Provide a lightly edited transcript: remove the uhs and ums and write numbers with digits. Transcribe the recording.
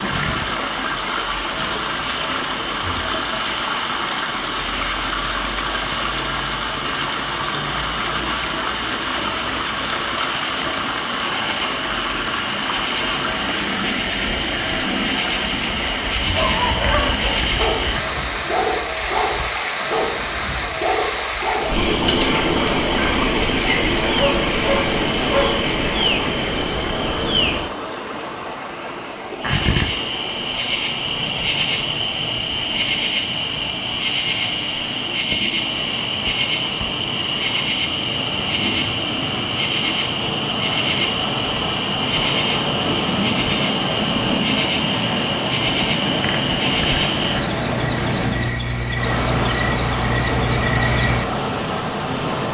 (no speech)